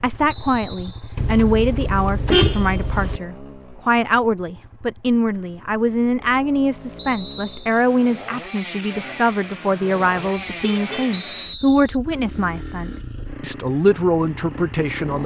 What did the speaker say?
I sat quietly and awaited the hour fixed for my departure. Quiet outwardly, but inwardly I was in an agony of suspense lest Arowena's absence should be discovered before the arrival of the king and queen, who were to witness my ascent. A literal interpretation on